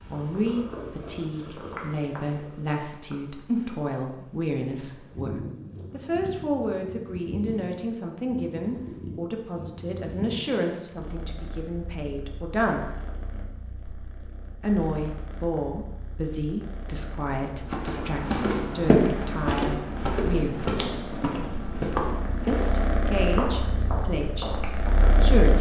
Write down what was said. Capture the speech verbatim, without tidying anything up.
ennui, fatigue, labour, lassitude, toil, weariness, woo. The first four words agree in denoting something given or deposited as an assurance of something to be given, paid, or done. Annoy, bore, busy, disquiet, distract, disturb, tire, weary. Ist, gauge, pledge, surety.